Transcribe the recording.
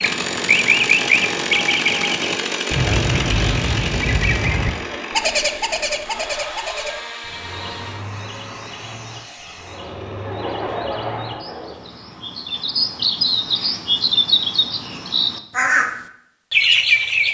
(no speech)